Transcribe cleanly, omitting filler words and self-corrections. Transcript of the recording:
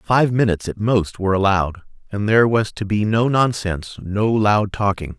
5 minutes at most were allowed, and there was to be no nonsense, no loud talking.